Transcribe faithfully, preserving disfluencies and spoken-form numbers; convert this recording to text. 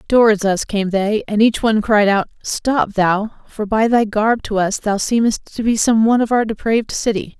Towards us came they, and each one cried out, Stop thou, for by thy garb to us thou seemest to be some one of our depraved city.